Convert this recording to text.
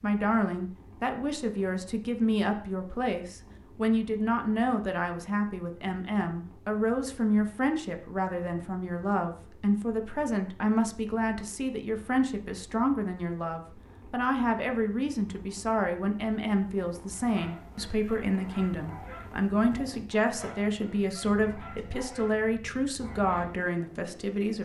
My darling, that wish of yours to give me up your place, when you did not know that I was happy with M.M., arose from your friendship rather than from your love, and for the present I must be glad to see that your friendship is stronger than your love, but I have every reason to be sorry when M.M. feels the same. Newspaper in the Kingdom. I'm going to suggest that there should be a sort of epistolary truce of God during the festivities of